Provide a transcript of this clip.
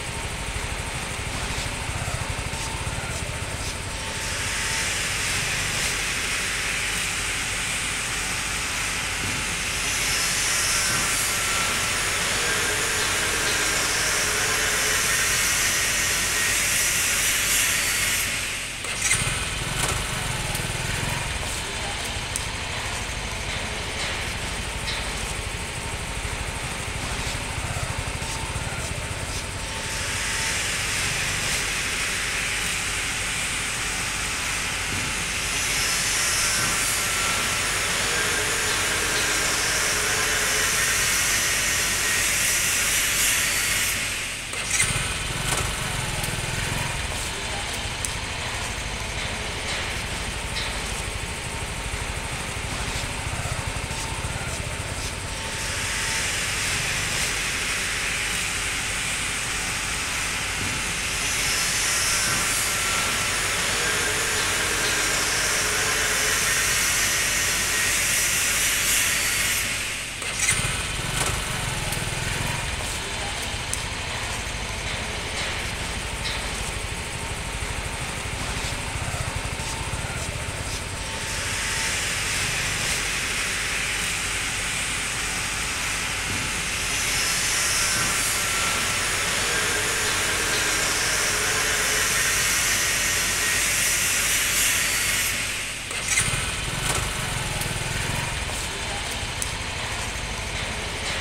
(no speech)